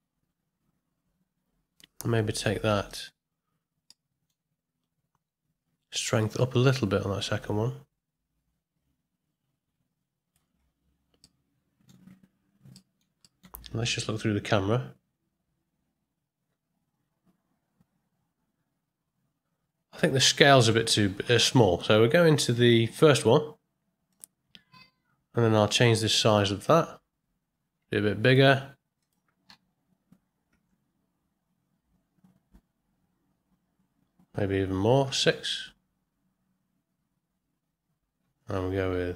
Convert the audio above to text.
Maybe take that strength up a little bit on that second one. Let's just look through the camera. I think the scale's a bit too small, so we're going to the first one, and then I'll change the size of that, be a bit bigger. Maybe even more, 6. And we'll go with